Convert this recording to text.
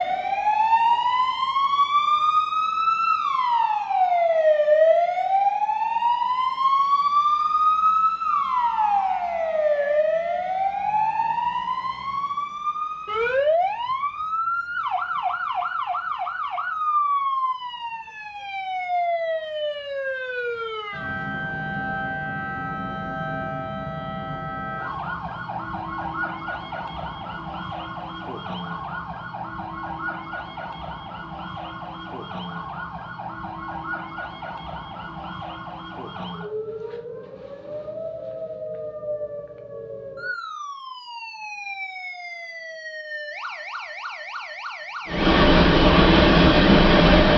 (no speech)